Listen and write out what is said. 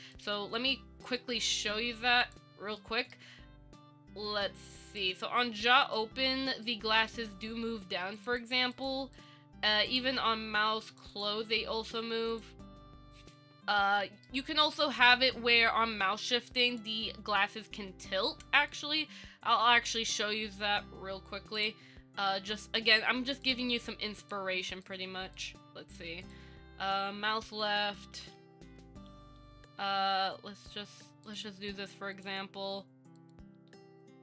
So let me quickly show you that real quick. Let's see. So on jaw open, the glasses do move down, for example. Even on mouth closed, they also move. You can also have it where on mouth shifting, the glasses can tilt, actually. I'll actually show you that real quickly. Again, I'm just giving you some inspiration, pretty much. Let's see. Mouth left. Let's just do this, for example.